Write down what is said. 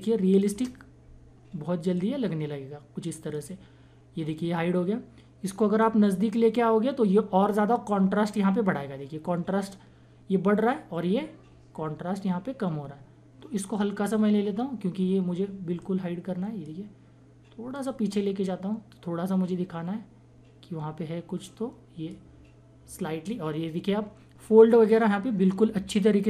देखिए रियलिस्टिक बहुत जल्दी ये लगने लगेगा कुछ इस तरह से। ये देखिए हाइड हो गया। इसको अगर आप नज़दीक लेके आओगे तो ये और ज़्यादा कॉन्ट्रास्ट यहाँ पे बढ़ाएगा। देखिए कॉन्ट्रास्ट ये बढ़ रहा है और ये कॉन्ट्रास्ट यहाँ पे कम हो रहा है। तो इसको हल्का सा मैं ले लेता हूँ क्योंकि ये मुझे बिल्कुल हाइड करना है। ये देखिए थोड़ा सा पीछे लेके जाता हूँ तो थोड़ा सा मुझे दिखाना है कि वहाँ पे है कुछ, तो ये स्लाइटली। और ये देखिए आप फोल्ड वगैरह यहाँ पे बिल्कुल अच्छी तरीके